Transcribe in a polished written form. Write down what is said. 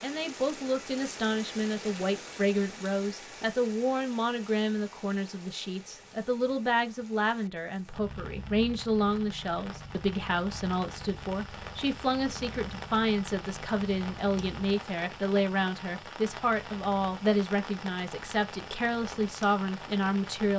and they both looked in astonishment at the white fragrant rose, at the worn monogram in the corners of the sheets, at the little bags of lavender and potpourri ranged along the shelves, the big house and all it stood for. She flung a secret defiance at this coveted and elegant Mayfair that lay around her, this heart of all that is recognized, accepted, carelessly sovereign in our material